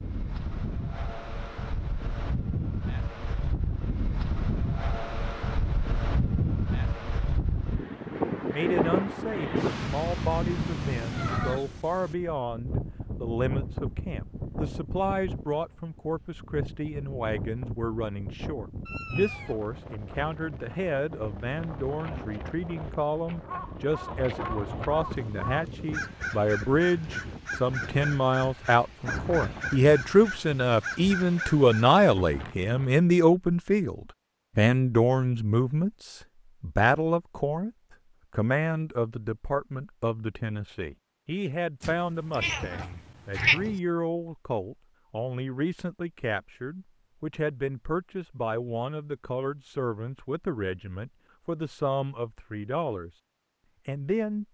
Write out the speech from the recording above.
Made it unsafe for small bodies of men to go far beyond the limits of camp. The supplies brought from Corpus Christi in wagons were running short. This force encountered the head of Van Dorn's retreating column just as it was crossing the Hatchie by a bridge some 10 miles out from Corinth. He had troops enough even to annihilate him in the open field. Van Dorn's movements, Battle of Corinth, command of the Department of the Tennessee. He had found a Mustang, a 3-year-old colt, only recently captured, which had been purchased by one of the colored servants with the regiment for the sum of $3. And then